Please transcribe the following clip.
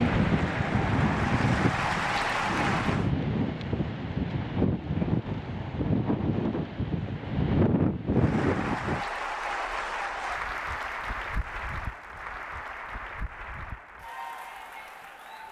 (no speech)